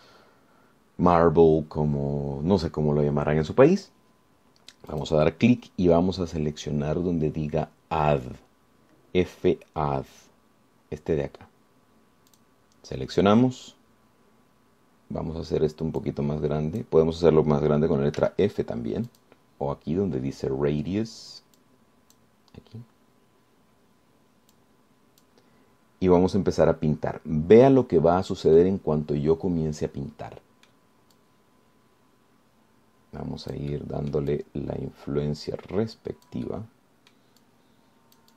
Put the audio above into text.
Marble, como no sé cómo lo llamarán en su país. Vamos a dar clic y vamos a seleccionar donde diga Add, F-Add, este de acá. Seleccionamos. Vamos a hacer esto un poquito más grande. Podemos hacerlo más grande con la letra F también. O aquí donde dice Radius. Aquí. Y vamos a empezar a pintar. Vea lo que va a suceder en cuanto yo comience a pintar. Vamos a ir dándole la influencia respectiva.